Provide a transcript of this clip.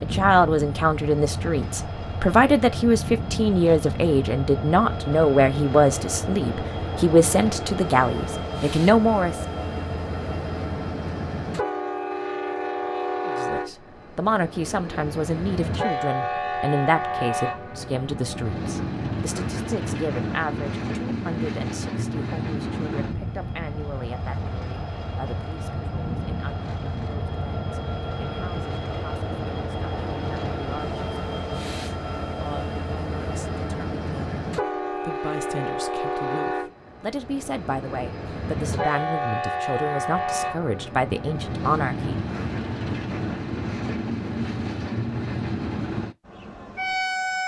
A child was encountered in the streets. Provided that he was 15 years of age and did not know where he was to sleep, he was sent to the galleys. There can no more. The monarchy sometimes was in need of children, and in that case it skimmed the streets. The statistics give an average of 260 homeless children picked up annually at that period by the police patrols in undeveloped lands, in houses and hospitals, the bystanders kept aloof. Let it be said, by the way, that this abandonment of children was not discouraged by the ancient monarchy.